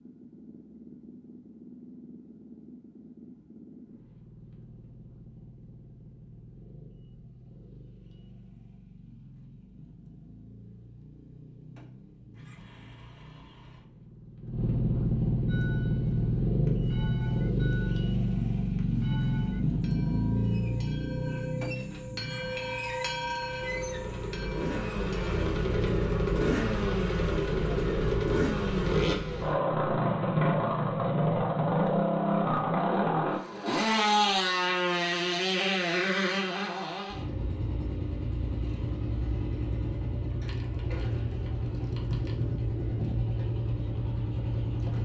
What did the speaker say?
(no speech)